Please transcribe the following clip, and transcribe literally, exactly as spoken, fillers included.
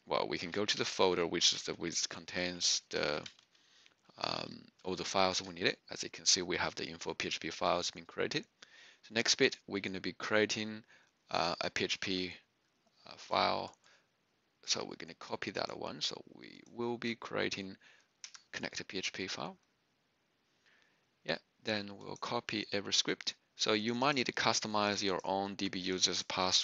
well, we can go to the folder which is the which contains the um, all the files we need it. As you can see, we have the info P H P files being created. So next bit, we're going to be creating uh, a P H P uh, file. So we're going to copy that one. So we will be creating connector P H P file. Yeah, then we'll copy every script. So you might need to customize your own D B user's pass